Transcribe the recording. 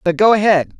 But go ahead.